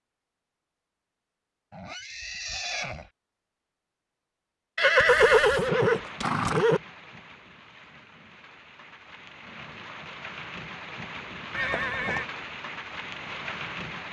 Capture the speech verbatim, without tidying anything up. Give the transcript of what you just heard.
(no speech)